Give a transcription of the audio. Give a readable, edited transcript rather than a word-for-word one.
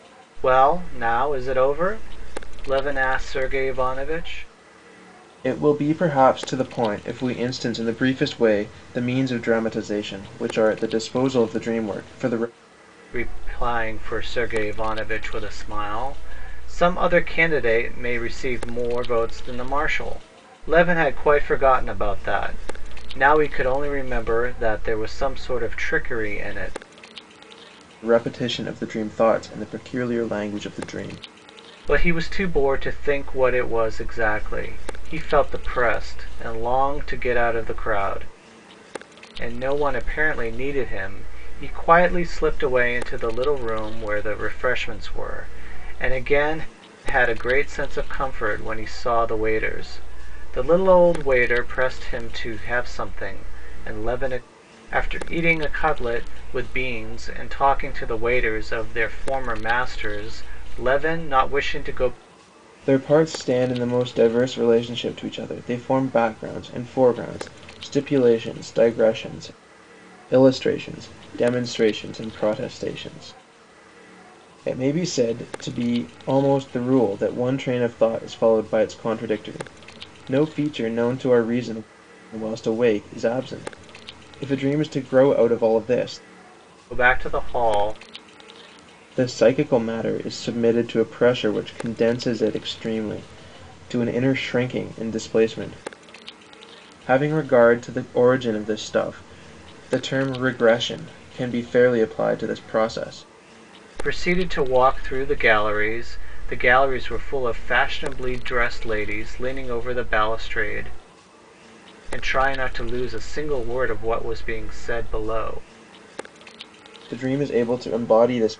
Well, now, is it over? Levin asked Sergey Ivanovitch. It will be perhaps to the point if we instance in the briefest way the means of dramatization which are at the disposal of the dream work for the... Replying for Sergey Ivanovitch with a smile, some other candidate may receive more votes than the marshal. Levin had quite forgotten about that. Now he could only remember that there was some sort of trickery in it. Repetition of the dream thoughts and the peculiar language of the dream. But he was too bored to think what it was exactly. He felt depressed and longed to get out of the crowd. And no one apparently needed him. He quietly slipped away into the little room where the refreshments were, and again had a great sense of comfort when he saw the waiters. The little old waiter pressed him to have something, and Levin, after eating a cutlet with beans and talking to the waiters of their former masters, Levin, not wishing to go... Their parts stand in the most diverse relationship to each other. They form backgrounds and foregrounds, stipulations, digressions, illustrations, demonstrations, and protestations. It may be said to be almost the rule that one train of thought is followed by its contradictory. No feature known to our reason whilst awake is absent. If a dream is to grow out of all of this, go back to the hall. The psychical matter is submitted to a pressure which condenses it extremely, to an inner shrinking and displacement. Having regard to the origin of this stuff, the term regression can be fairly applied to this process. Proceeded to walk through the galleries. The galleries were full of fashionably dressed ladies leaning over the balustrade and trying not to lose a single word of what was being said below. The dream is able to embody this